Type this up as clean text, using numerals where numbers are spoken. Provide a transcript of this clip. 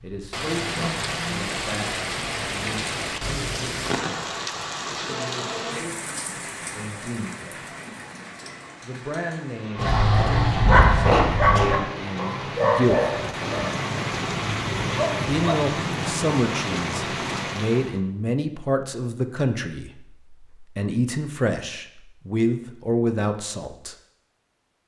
It is the brand name Inno summer cheese made in many parts of the country and eaten fresh with or without salt.